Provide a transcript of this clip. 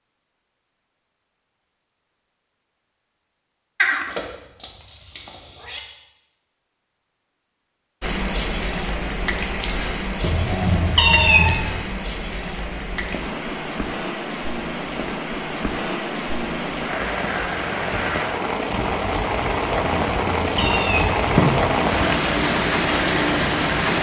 (no speech)